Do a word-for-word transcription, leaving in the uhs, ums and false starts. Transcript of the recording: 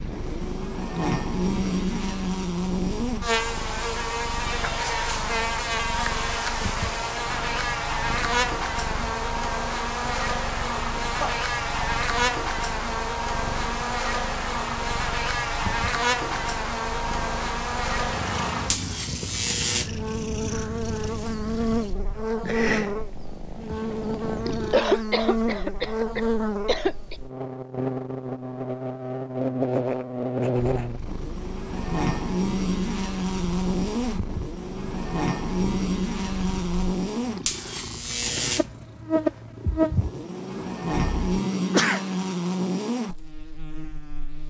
(no speech)